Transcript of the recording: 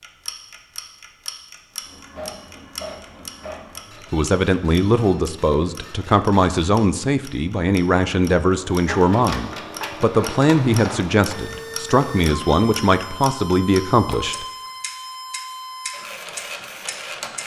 who was evidently little disposed to compromise his own safety by any rash endeavors to ensure mine. But the plan he had suggested struck me as one which might possibly be accomplished.